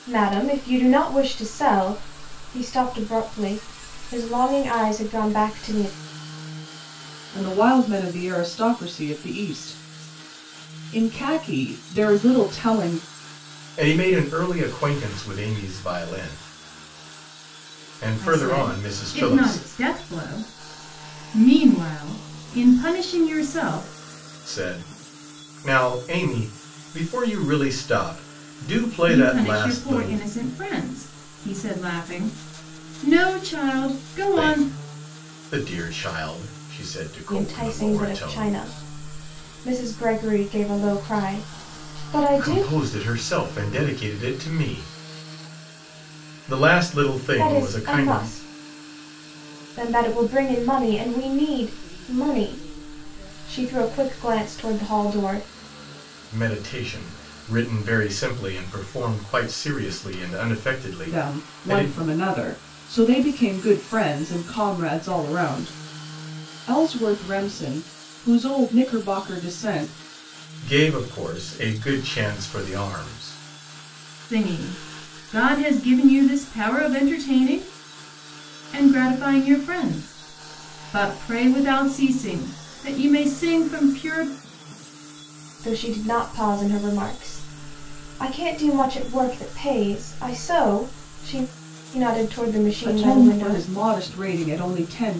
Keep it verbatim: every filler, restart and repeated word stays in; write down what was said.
"Madam, if you do not wish to sell—" He stopped abruptly. His longing eyes had gone back to me. "And the wild men of the aristocracy of the East. In khaki, there is little telling—" And he made an early acquaintance with Amy's violin. And further said, on, Missus Phillips... If not its death blow. Meanwhile, in punishing yourself... Said, "Now, Amy, before you really stop, do play you that last little... You punish your poor innocent friends," he said, laughing. "No, child, go they, on." "The dear child," she said to Colt in a lower tone. Of China. Missus Gregory gave a low cry. "But I did..." "Composed it herself and dedicated it to me. The last little thing that is was a kind of... Then that it will bring in money, and we need money." She threw a quick glance toward the hall door. "Meditation, written very simply and performed quite seriously and unaffectedly." Them, one from another, so they became good friends and comrades all around. Ellsworth Remsen, whose old Knickerbocker descent gave, of course, a good chance for the arms. Singing. God has given you this power of entertaining and gratifying your friends. But pray without ceasing, that you may sing from pure... Though she did not pause in her remarks. "I can't do much at work that pays. I sew." She nodded toward the machine by the window. For his modest rating at only ten